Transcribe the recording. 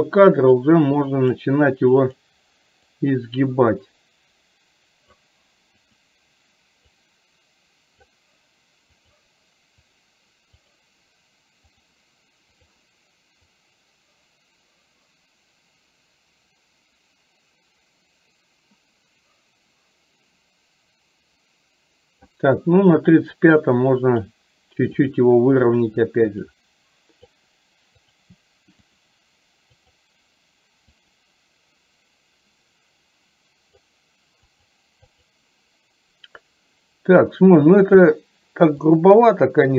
кадра уже можно начинать его изгибать. Так, ну на 35-м можно чуть-чуть его выровнять опять же. Так, смотрим, ну это так грубовато, конечно.